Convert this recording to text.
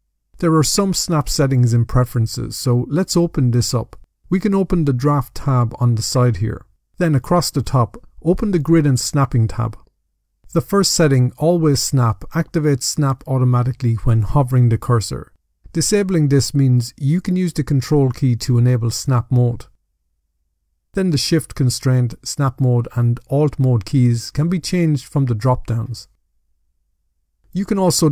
There are some Snap settings in Preferences, so let's open this up. We can open the Draft tab on the side here. Then across the top, open the Grid and Snapping tab. The first setting, Always Snap, activates Snap automatically when hovering the cursor. Disabling this means you can use the Control key to enable Snap Mode. Then the Shift constraint, Snap Mode and Alt Mode keys can be changed from the drop-downs. You can also